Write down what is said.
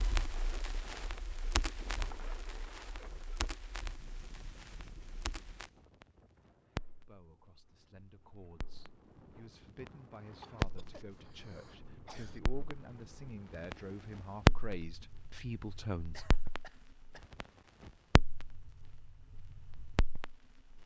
Bow across the slender chords. He was forbidden by his father to go to church because the organ and the singing there drove him half crazed. Feeble tones.